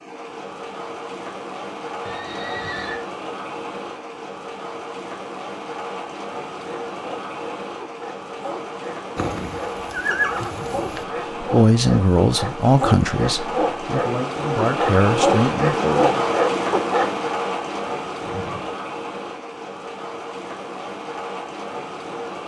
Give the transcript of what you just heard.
Boys and girls of all countries with light and dark hair straight and forward.